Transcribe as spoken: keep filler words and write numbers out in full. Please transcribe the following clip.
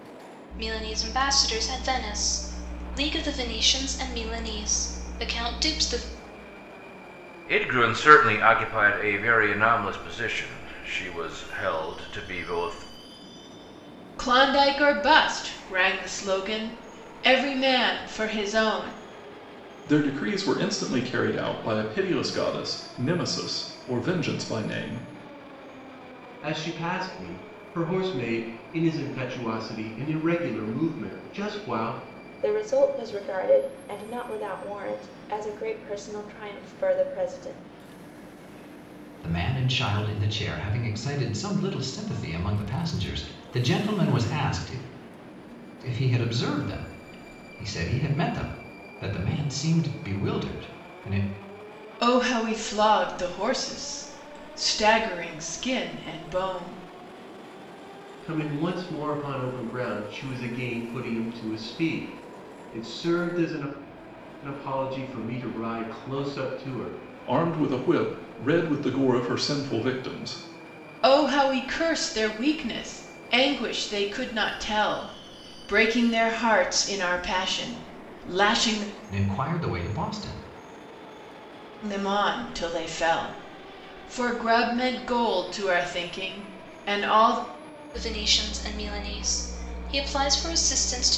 Milanese ambassadors at Venice. League of the Venetians and Milanese. The Count dupes the... Idgrun certainly occupied a very anomalous position. She was held to be both... Klondike or bust, rang the slogan. Every man for his own. Their decrees were instantly carried out by a pitiless goddess, Nemesis, or Vengeance by name. As she passed me, her horse made, in his impetuosity, an irregular movement, just while... The result was regarded, and not without warrant, as a great personal triumph for the President. The man and child in the chair having excited some little sympathy among the passengers, the gentleman was asked if, if he had observed them. He said he had met them, that the man seemed bewildered, and it... Oh, how he flogged the horses, staggering skin and bone. Coming once more upon open ground, she was again putting him to his feet. It served as an, an apology for me to ride close up to her. Armed with a whip, red with the gore of her sinful victims. Oh, how he cursed their weakness, anguish they could not tell, breaking their hearts in our passion, lashing them, and inquired the way to Boston. Them on till they fell. For grub meant gold to our thinking, and all the Venetians and Milanese. He applies for assistance to